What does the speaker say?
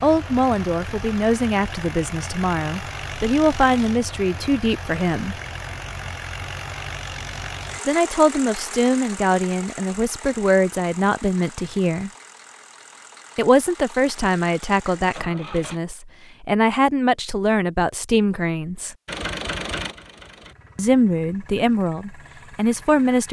Old Mullendorf will be nosing after the business tomorrow, but he will find the mystery too deep for him. Then I told him of Stumm and Gaudian and the whispered words I had not been meant to hear. It wasn't the first time I had tackled that kind of business, and I hadn't much to learn about steam cranes. Zimrud, the Emerald, and his 4 ministers